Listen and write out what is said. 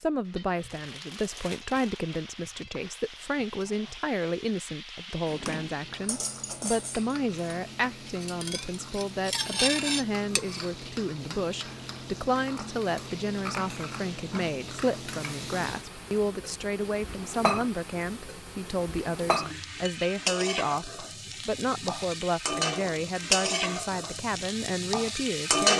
Some of the bystanders at this point tried to convince Mr. Chase that Frank was entirely innocent of the whole transaction, but the miser, acting on the principle that a bird in the hand is worth 2 in the bush, declined to let the generous offer Frank had made slip from his grasp. He muled it straight away from some lumber camp, he told the others, as they hurried off, but not before Bluff and Jerry had darted inside the cabin and reappeared carrying